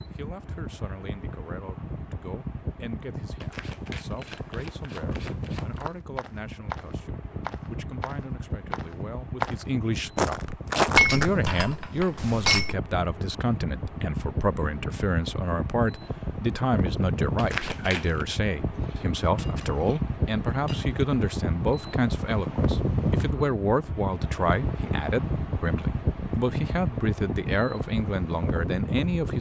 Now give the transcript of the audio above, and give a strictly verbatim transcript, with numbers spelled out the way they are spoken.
He left her suddenly in the corredor to go and get his hat, a soft gray sombrero, an article of national costume, which combined unexpectedly well with his English garb. On the other hand, Europe must be kept out of this continent, and for proper interference on our part the time is not yet ripe, I dare say. Himself, after all, and perhaps he could understand both kinds of eloquence. If it were worth while to try, he added, grimly. But he had breathed the air of England longer than any of his